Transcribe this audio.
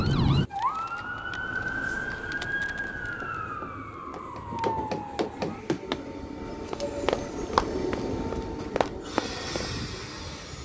(no speech)